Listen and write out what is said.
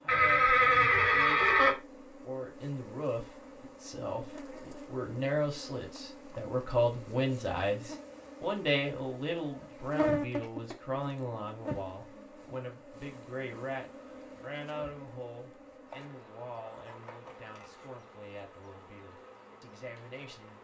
or in the roof itself were narrow slits that were called wind's eyes. One day, a little brown beetle was crawling along the wall when a big gray rat ran out of a hole in the wall and looked down scornfully at the little beetle. Examination